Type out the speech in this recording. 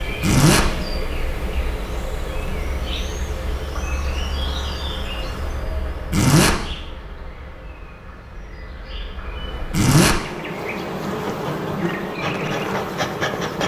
(no speech)